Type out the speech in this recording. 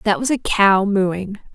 That was a cow mooing.